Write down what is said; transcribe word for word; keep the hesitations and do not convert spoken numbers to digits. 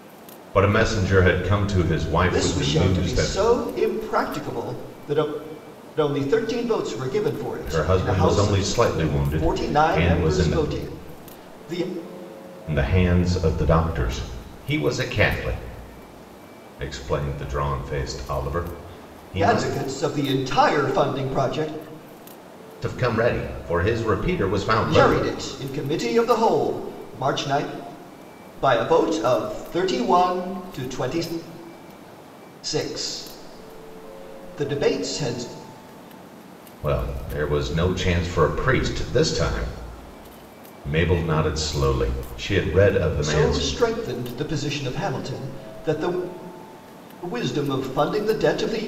But a messenger had come to his wife this with the news that... This was shown to be so impracticable that, a, that only thirteen votes were given for it. Her husband was only slightly wounded and was in the, the, in the hands of the doctors. He was a Catholic, explained the drawn-faced Oliver. The advocates of the entire funding project have come ready, for his repeater was found carried it in committee of the whole, March ninth, by a vote of thirty-one to twenty-six. The debates had... Well, there was no chance for a priest this time. Mabel nodded slowly. She had read of the man's... So strengthened the position of Hamilton that the wisdom of funding the debt of the